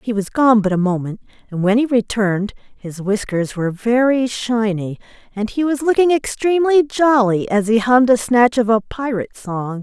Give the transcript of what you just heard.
He was gone but a moment, and when he returned, his whiskers were very shiny, and he was looking extremely jolly as he hummed a snatch of a pirate song.